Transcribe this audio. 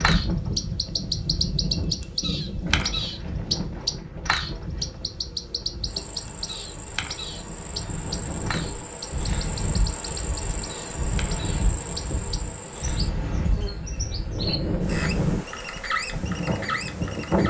(no speech)